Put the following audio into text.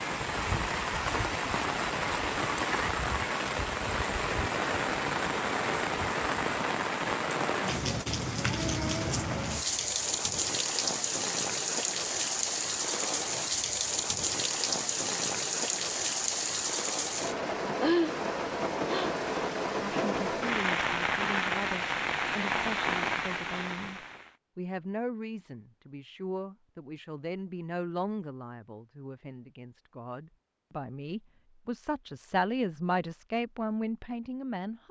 Passion for feelings, including of others, and especially those of unknown. We have no reason to be sure that we shall then be no longer liable to offend against God. By me was such a sally as might escape one when painting a man